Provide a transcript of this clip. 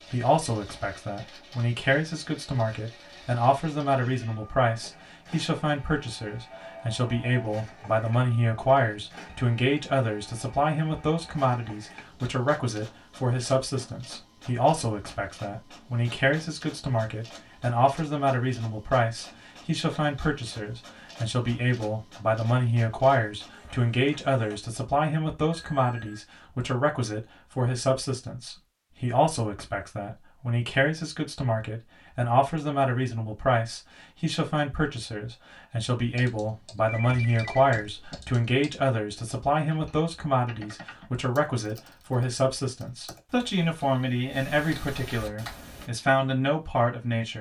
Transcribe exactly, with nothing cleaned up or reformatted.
He also expects that, when he carries his goods to market and offers them at a reasonable price, he shall find purchasers, and shall be able, by the money he acquires, to engage others to supply him with those commodities which are requisite for his subsistence. He also expects that, when he carries his goods to market and offers them at a reasonable price, he shall find purchasers, and shall be able, by the money he acquires, to engage others to supply him with those commodities which are requisite for his subsistence. He also expects that, when he carries his goods to market and offers them at a reasonable price, he shall find purchasers, and shall be able, by the money he acquires, to engage others to supply him with those commodities which are requisite for his subsistence. Such uniformity in every particular is found in no part of nature.